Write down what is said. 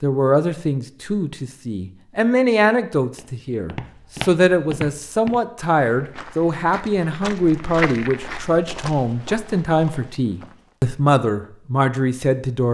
there were other things too to see, and many anecdotes to hear, so that it was a somewhat tired, though happy and hungry party which trudged home just in time for tea. With Mother, Marjorie said to Dorothy,